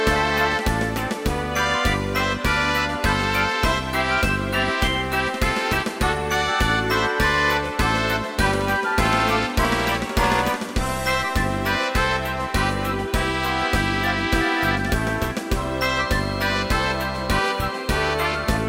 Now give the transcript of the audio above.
(no speech)